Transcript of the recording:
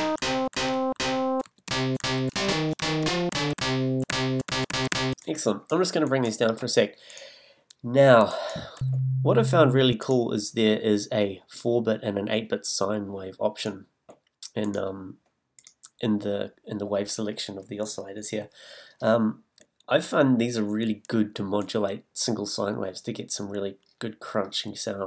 Excellent. I'm just going to bring these down for a sec. Now, what I found really cool is there is a 4-bit and an 8-bit sine wave option in the wave selection of the oscillators here. I find these are really good to modulate single sine waves to get some really good crunching sound.